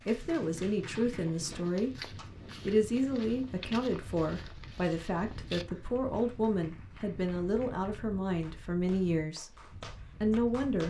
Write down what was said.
If there was any truth in this story, it is easily accounted for by the fact that the poor old woman had been a little out of her mind for many years, and no wonder